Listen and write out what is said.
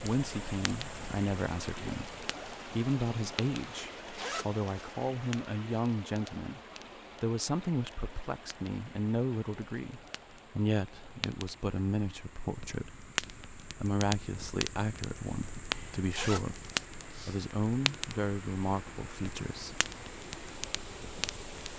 Whence he came, I never ascertained, even about his age, although I call him a young gentleman. There was something which perplexed me in no little degree, and yet it was but a miniature portrait, a miraculously accurate one, to be sure, of his own very remarkable features.